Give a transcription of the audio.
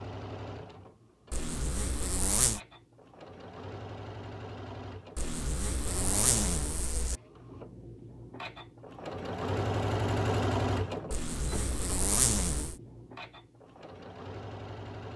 (no speech)